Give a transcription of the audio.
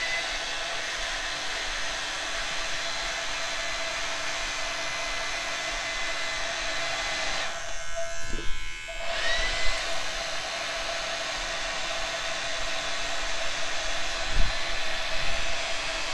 (no speech)